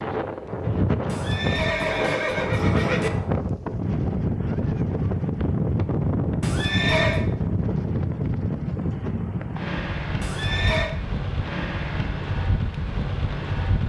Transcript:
(no speech)